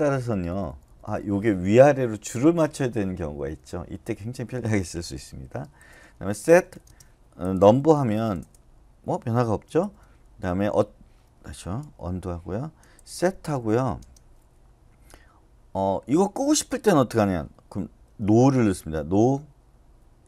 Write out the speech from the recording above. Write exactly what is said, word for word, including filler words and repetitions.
따라서는요, 아, 요게 위아래로 줄을 맞춰야 되는 경우가 있죠. 이때 굉장히 편리하게 쓸 수 있습니다. 그 다음에 set 어, number 하면 뭐 변화가 없죠. 그 다음에 어, 그렇죠. undo 하고요. set 하고요. 어, 이거 끄고 싶을 때는 어떻게 하냐. 그럼 no를 넣습니다. no